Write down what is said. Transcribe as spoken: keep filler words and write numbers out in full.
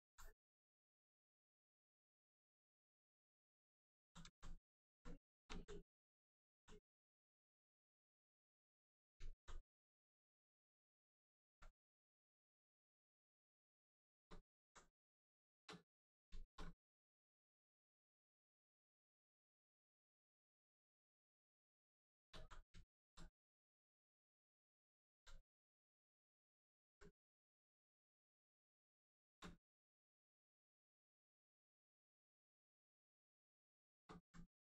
(no speech)